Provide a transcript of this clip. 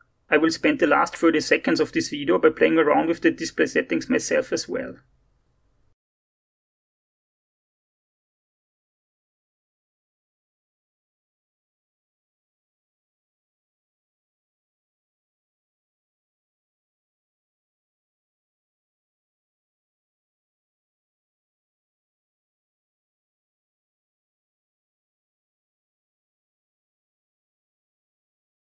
I will spend the last 30 seconds of this video by playing around with the display settings myself as well.